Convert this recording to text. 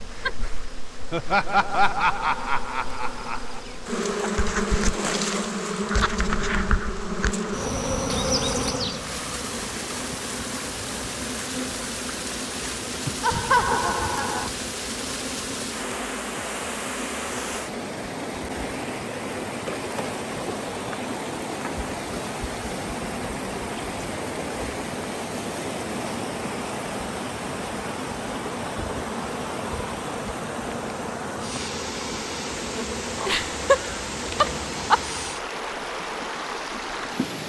(no speech)